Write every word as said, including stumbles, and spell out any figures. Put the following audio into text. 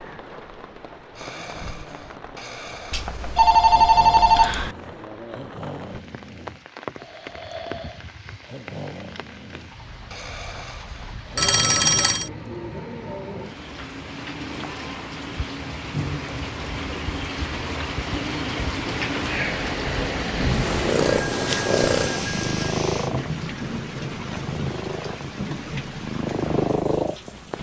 (no speech)